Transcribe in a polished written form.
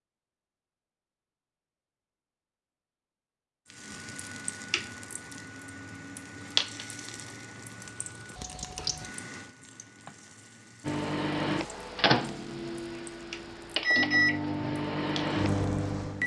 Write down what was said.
(no speech)